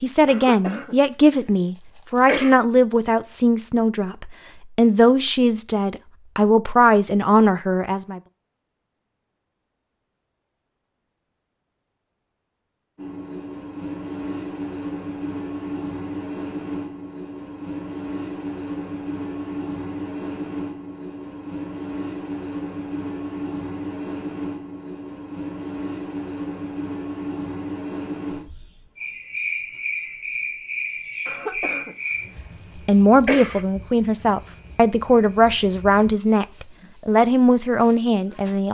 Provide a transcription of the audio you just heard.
He said again, "Yet give it me, for I cannot live without seeing Snowdrop, and though she is dead, I will prize and honor her as my." And more beautiful than the queen herself, tied the cord of rushes round his neck, led him with her own hand, and they